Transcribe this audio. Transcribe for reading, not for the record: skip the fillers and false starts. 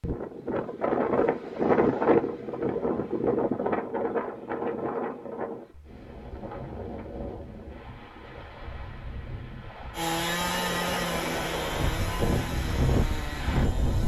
(no speech)